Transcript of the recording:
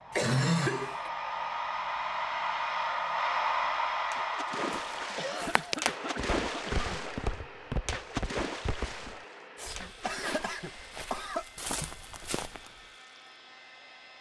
(no speech)